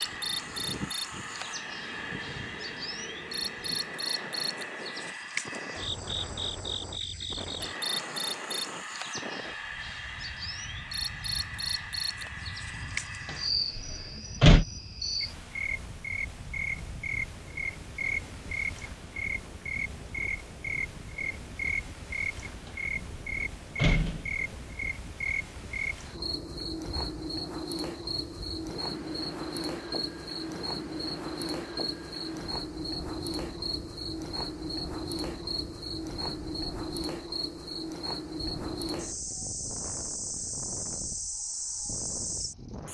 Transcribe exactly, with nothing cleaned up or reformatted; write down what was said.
(no speech)